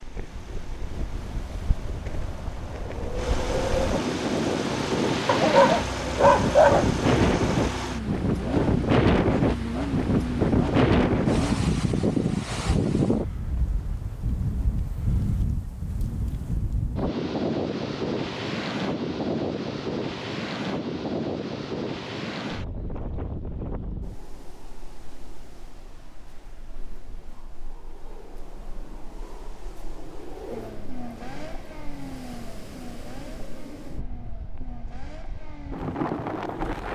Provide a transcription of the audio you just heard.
(no speech)